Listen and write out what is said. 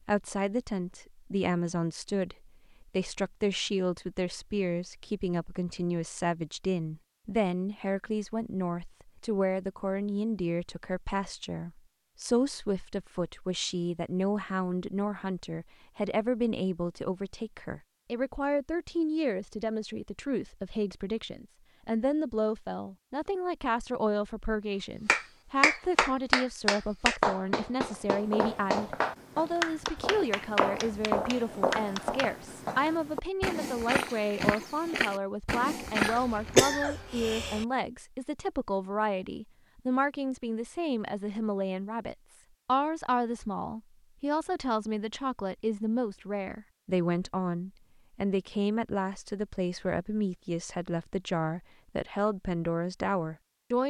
Outside the tent, the Amazons stood. They struck their shields with their spears, keeping up a continuous savage din. Then Heracles went north to where the Coryneian deer took her pasture. So swift of foot was she that no hound nor hunter had ever been able to overtake her. It required 13 years to demonstrate the truth of Haig's predictions, and then the blow fell. Nothing like castor oil for purgation. Half the quantity of syrup of buckthorn, if necessary, may be added. Although this peculiar color is very beautiful and scarce, I am of opinion that the light gray or fawn color with black and well-marked muzzle, ears, and legs is the typical variety, the markings being the same as the Himalayan rabbits. Ours are the small. He also tells me the chocolate is the most rare. They went on, and they came at last to the place where Epimetheus had left the jar that held Pandora's dower.